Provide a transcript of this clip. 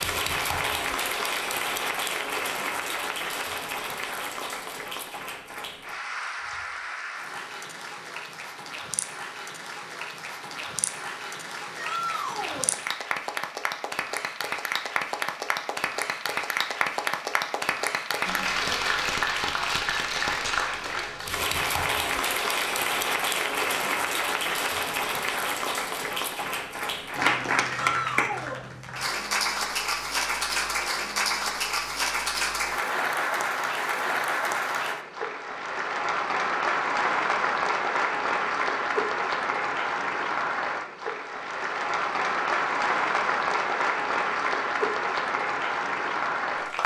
(no speech)